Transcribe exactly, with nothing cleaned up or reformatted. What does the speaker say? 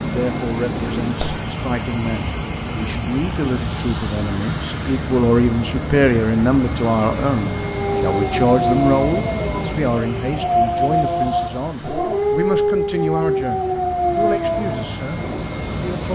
therefore represents striking men. We should meet a little troop of enemies, equal or even superior in number to our own. Shall we charge them, Raoul, as we are in haste to rejoin the prince's army? We must continue our journey. You will excuse us, sir. We are